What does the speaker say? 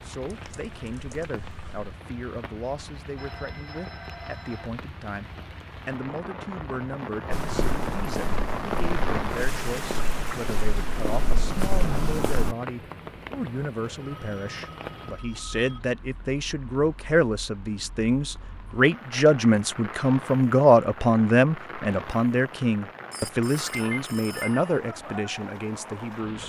So they came together out of fear of the losses they were threatened with at the appointed time. And the multitude were numbered at the city of Pisa. He gave them their choice, whether they would cut off a small number of their body or universally perish. But he said that if they should grow careless of these things, great judgments would come from God upon them and upon their king. The Philistines made another expedition against the Hebrews,